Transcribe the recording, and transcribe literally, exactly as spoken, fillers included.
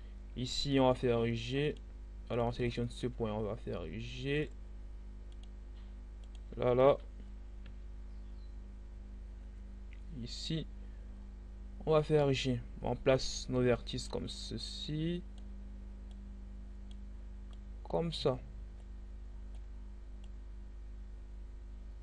Ici, on va faire G. Alors, on sélectionne ce point, on va faire G. Là, là. Ici. On va faire G. On place nos vertices comme ceci. Comme ça.